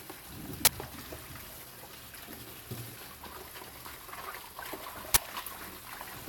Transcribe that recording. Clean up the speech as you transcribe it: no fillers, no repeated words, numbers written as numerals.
(no speech)